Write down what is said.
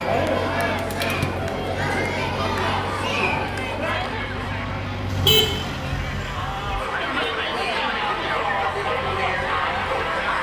(no speech)